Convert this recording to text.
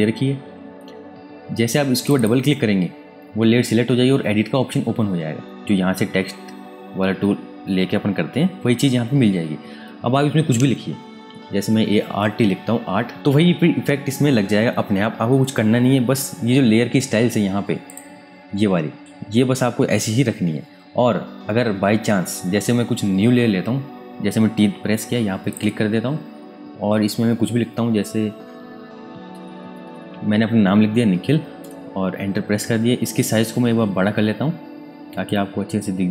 रखिए। जैसे आप इसके ऊपर डबल क्लिक करेंगे वो लेयर सिलेक्ट हो जाएगी और एडिट का ऑप्शन ओपन हो जाएगा। जो यहाँ से टेक्स्ट वाला टूल लेके अपन करते हैं वही चीज़ यहाँ पे मिल जाएगी। अब आप इसमें कुछ भी लिखिए, जैसे मैं ये ART लिखता हूँ 8, तो वही फिर इफेक्ट इसमें लग जाएगा अपने आप। आपको कुछ करना नहीं है, बस ये जो लेयर की स्टाइल्स है यहाँ पे ये वाली, ये बस आपको ऐसी ही रखनी है। और अगर बाय चांस जैसे मैं कुछ न्यू लेयर लेता हूँ, जैसे मैं T प्रेस किया, यहाँ पे क्लिक कर देता हूँ और इसमें मैं कुछ भी लिखता हूँ, जैसे मैंने अपना नाम लिख दिया निखिल और एंटर प्रेस कर दिया। इसकी साइज़ को मैं एक बार बड़ा कर लेता हूँ ताकि आपको अच्छे से दिख